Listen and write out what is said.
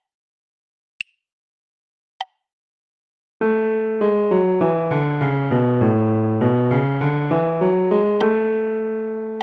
(no speech)